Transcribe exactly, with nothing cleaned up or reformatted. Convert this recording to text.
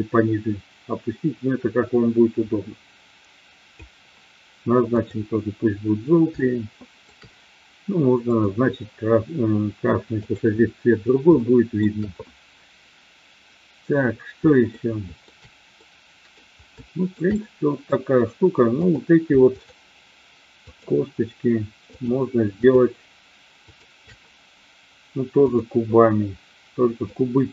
пониже опустить, но это как вам будет удобно. Назначим тоже, пусть будет желтый. Ну, можно назначить крас, э, красный, потому что здесь цвет другой, будет видно. Так, что еще? Ну, в принципе, вот такая штука. Ну, вот эти вот косточки можно сделать, ну, тоже кубами. Только кубы